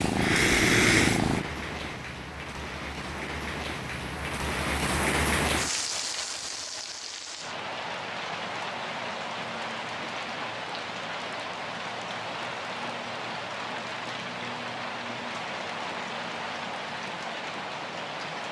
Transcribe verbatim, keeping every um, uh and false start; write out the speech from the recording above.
(no speech)